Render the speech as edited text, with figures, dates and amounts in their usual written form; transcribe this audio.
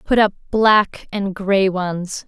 put up black and gray ones.